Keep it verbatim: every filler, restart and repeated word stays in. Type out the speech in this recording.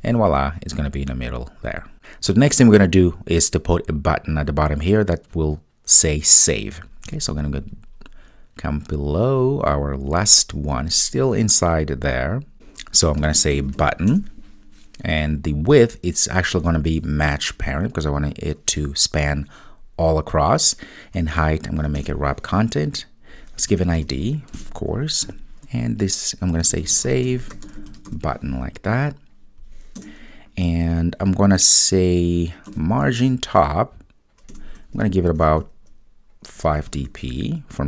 and voila, it's going to be in the middle there. So the next thing we're going to do is to put a button at the bottom here that will say save. Okay, so I'm going to come below our last one, still inside there. So I'm going to say button, and the width, it's actually going to be match parent because I want it to span all across. And height, I'm going to make it wrap content. Let's give an I D, of course. And this, I'm going to say save button like that. And I'm going to say margin top. I'm going to give it about five D P for